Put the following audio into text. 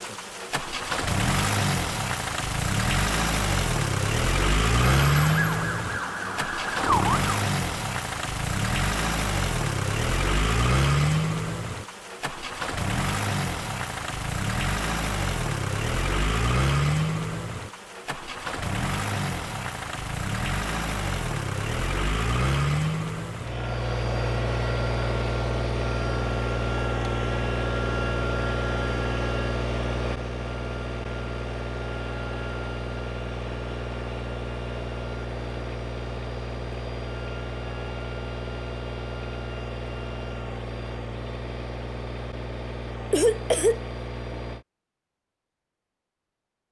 (no speech)